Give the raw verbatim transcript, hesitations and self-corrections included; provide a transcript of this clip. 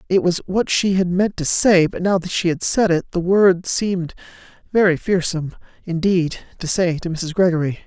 It was what she had meant to say, but now that she had said it, the word seemed very fearsome, indeed, to say to Missus Greggory.